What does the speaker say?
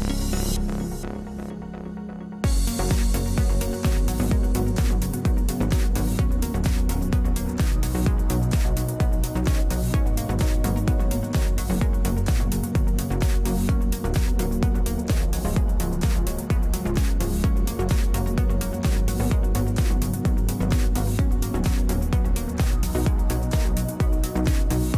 (no speech)